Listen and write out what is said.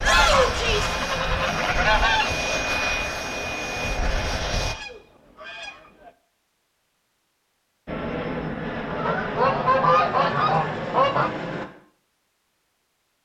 (no speech)